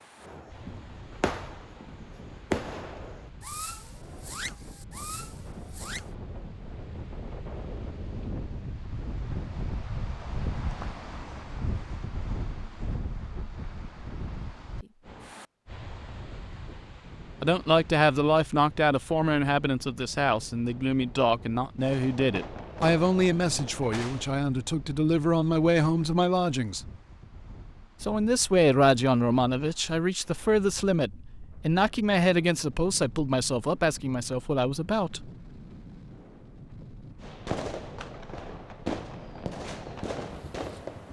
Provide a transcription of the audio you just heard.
I don't like to have the life knocked out of former inhabitants of this house in the gloomy dark and not know who did it. I have only a message for you, which I undertook to deliver on my way home to my lodgings. So in this way, Rajan Romanovich, I reached the furthest limit. In knocking my head against the post, I pulled myself up, asking myself what I was about.